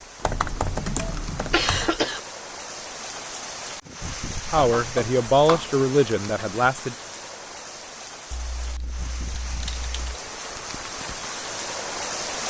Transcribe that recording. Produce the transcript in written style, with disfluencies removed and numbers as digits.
power that he abolished a religion that had lasted